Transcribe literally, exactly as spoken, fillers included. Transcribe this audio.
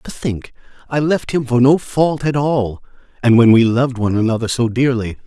But think, I left him for no fault at all, and when we loved one another so dearly,